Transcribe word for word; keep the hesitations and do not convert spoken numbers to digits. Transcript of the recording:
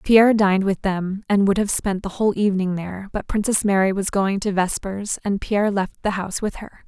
Pierre dined with them and would have spent the whole evening there, but Princess Mary was going to vespers and Pierre left the house with her.